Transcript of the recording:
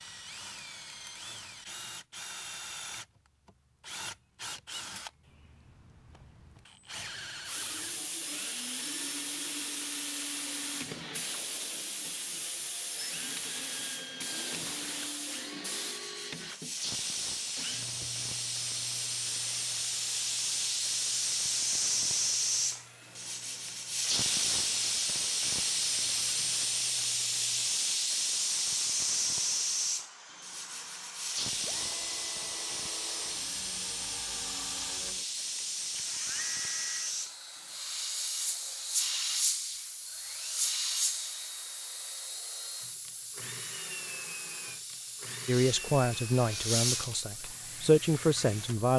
Curious quiet of night around the Cossack, searching for scent and violence.